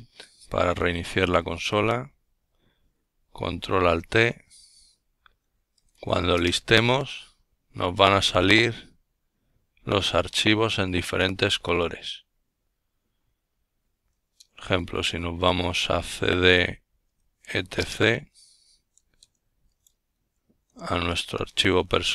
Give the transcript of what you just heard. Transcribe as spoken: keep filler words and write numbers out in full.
para reiniciar la consola, control alt T. Cuando listemos nos van a salir los archivos en diferentes colores. Por ejemplo, si nos vamos a cd etc, a nuestro archivo personal,